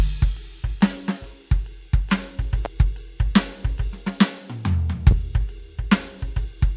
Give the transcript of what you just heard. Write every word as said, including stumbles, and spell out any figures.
(no speech)